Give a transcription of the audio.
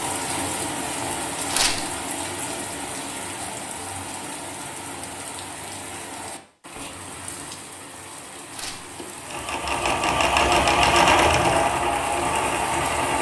(no speech)